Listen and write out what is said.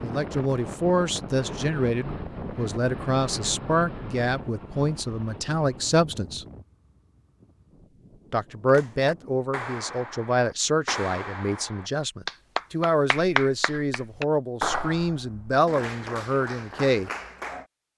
The electromotive force thus generated was led across a spark gap with points of a metallic substance. Dr. Bird bent over his ultraviolet searchlight and made some adjustment. 2 hours later, a series of horrible screams and bellowings were heard in the cave.